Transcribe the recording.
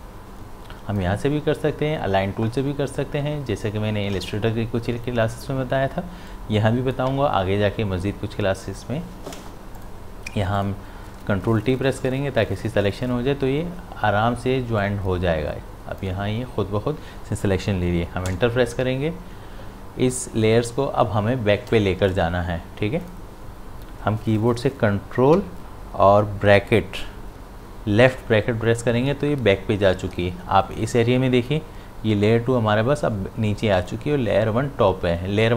हम यहाँ से भी कर सकते हैं, अलाइन टूल से भी कर सकते हैं, जैसे कि मैंने इलस्ट्रेटर की कुछ क्लासेस में बताया था, यहाँ भी बताऊँगा आगे जाके मज़ीद कुछ क्लासेस में। यहाँ हम कंट्रोल T प्रेस करेंगे ताकि इसकी सिलेक्शन हो जाए, तो ये आराम से ज्वाइंट हो जाएगा। अब यहाँ ये खुद ब खुद से सिलेक्शन ले लिए। हम एंटर प्रेस करेंगे। इस लेयर्स को अब हमें बैक पे लेकर जाना है, ठीक है। हम कीबोर्ड से कंट्रोल और ब्रैकेट, लेफ़्ट ब्रैकेट प्रेस करेंगे तो ये बैक पे जा चुकी है। आप इस एरिया में देखिए, ये लेयर 2 हमारे पास अब नीचे आ चुकी है और लेयर 1 टॉप पे है। लेयर